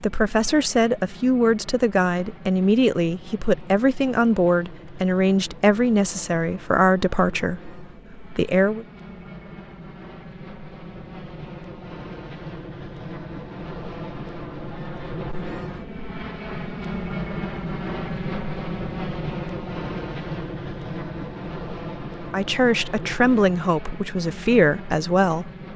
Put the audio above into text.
The professor said a few words to the guide, and immediately he put everything on board and arranged every necessary for our departure. The air I cherished a trembling hope, which was a fear as well,